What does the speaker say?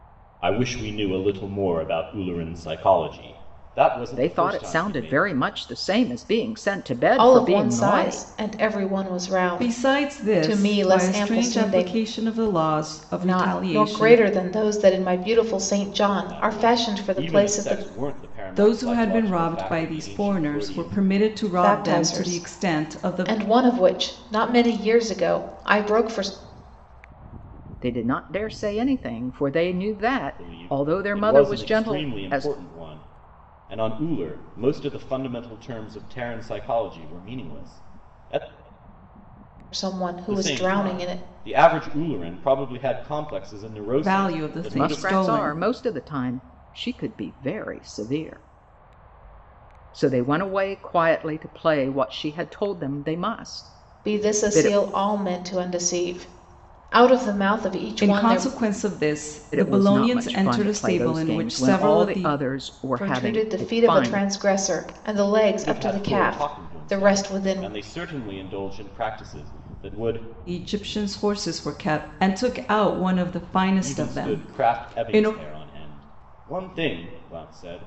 I wish we knew a little more about Ulleran's psychology. That wasn't They thought it sounded very much the same as being sent to bed all for being naughty. All of one size, and everyone was round. Besides this, to me, less by a strange application of the laws of retaliation, nor greater than those that in my beautiful St. John are fashioned for the place of the... Those who had been robbed by these foreigners were permitted to rob them to the extent of the... And one of which, not many years ago, I broke for... They did not dare say anything, for they knew that, although their mother was gentle as... And on Uller, most of the fundamental terms of Terran psychology were meaningless. Someone who was drowning in it. The average Ulleran probably had complexes and neuroses. Value of the thing muskrats are, most of the time, she could be very severe. So they went away quietly to play what she had told them they must. Be this a seal all meant to undeceive. Out of the mouth of each one. In consequence of this, the Bolognians entered a stable in which several of the others were having the feet of a transgressor and the legs up to the calf, the rest within. And they certainly indulged in practices that would. The Egyptians' horses were kept and took out one of the finest of them. Kraft Ebbing's hair on end. One thing, Blount said.